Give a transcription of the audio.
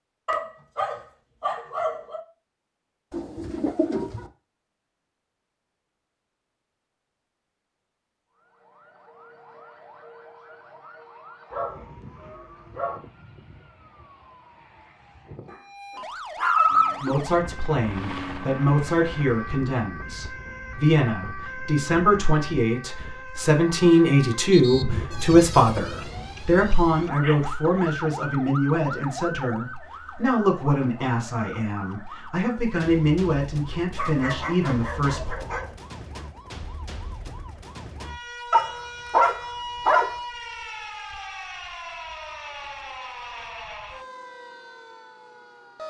Mozart's playing that Mozart here condemns. Vienna, December 28, 1782, to his father. Thereupon I wrote 4 measures of a minuet and said to her, "Now look what an ass I am. I have begun a minuet and can't finish even the first part."